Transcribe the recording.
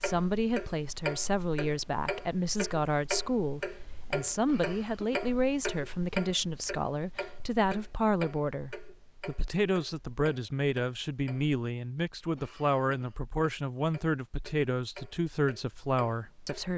Somebody had placed her several years back at Mrs. Goddard's school, and somebody had lately raised her from the condition of scholar to that of parlor boarder. The potatoes that the bread is made of should be mealy and mixed with the flour in the proportion of 1/3 of potatoes to 2/3 of flour.